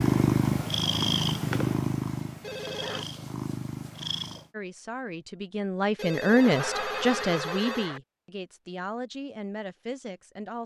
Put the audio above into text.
Very sorry to begin life in earnest, just as we be. Theology and metaphysics and all